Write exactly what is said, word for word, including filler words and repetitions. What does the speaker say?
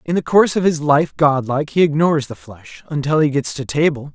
In the course of his life godlike, he ignores the flesh until he gets to table,